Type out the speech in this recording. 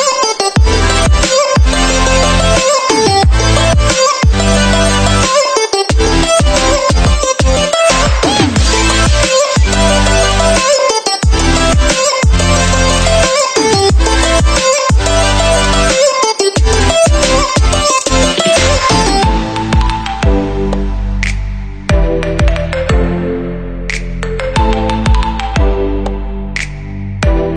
(no speech)